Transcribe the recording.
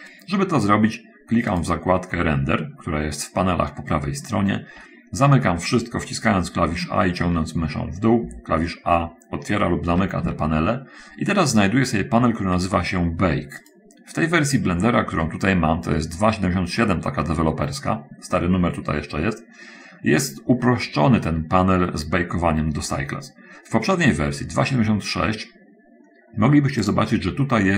Żeby to zrobić, klikam w zakładkę Render, która jest w panelach po prawej stronie. Zamykam wszystko, wciskając klawisz A i ciągnąc myszą w dół. Klawisz A otwiera lub zamyka te panele. I teraz znajduję sobie panel, który nazywa się Bake. W tej wersji Blendera, którą tutaj mam, to jest 2.77, taka deweloperska. Stary numer tutaj jeszcze jest. Jest uproszczony ten panel z bakeowaniem do Cycles. W poprzedniej wersji 2.76 moglibyście zobaczyć, że tutaj jest